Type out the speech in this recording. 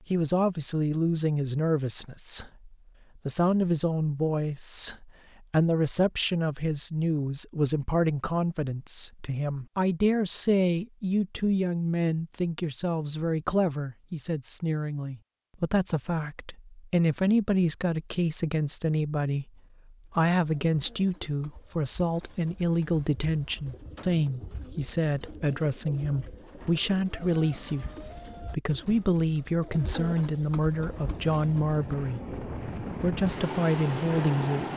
He was obviously losing his nervousness. The sound of his own voice and the reception of his news was imparting confidence to him. "I dare say you two young men think yourselves very clever," he said sneeringly. "But that's a fact. And if anybody's got a case against anybody, I have against you two for assault and illegal detention. Same," he said, addressing him. "We shan't release you, because we believe you're concerned in the murder of John Marbury. We're justified in holding you